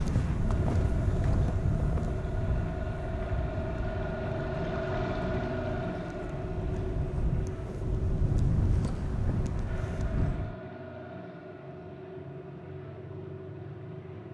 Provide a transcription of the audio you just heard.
(no speech)